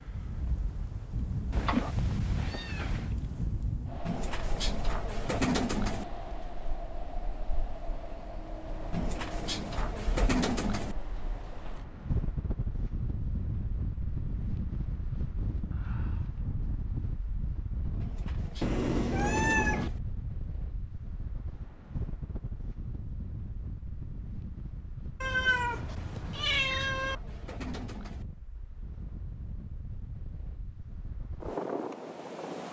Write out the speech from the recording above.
(no speech)